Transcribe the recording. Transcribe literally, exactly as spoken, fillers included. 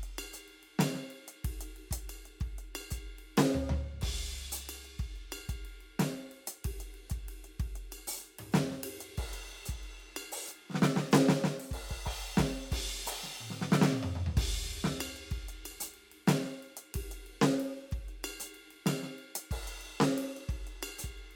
(no speech)